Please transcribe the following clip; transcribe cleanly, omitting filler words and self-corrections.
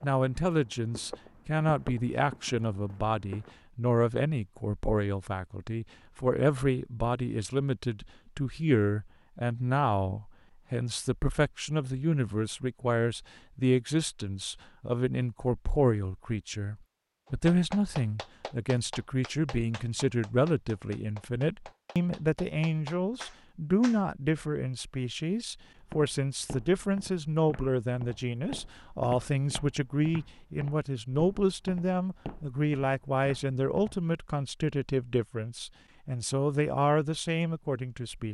Now intelligence cannot be the action of a body, nor of any corporeal faculty, for every body is limited to here and now. Hence the perfection of the universe requires the existence of an incorporeal creature. But there is nothing against a creature being considered relatively infinite, that the angels do not differ in species, for since the difference is nobler than the genus, all things which agree in what is noblest in them agree likewise in their ultimate constitutive difference, and so they are the same according to species.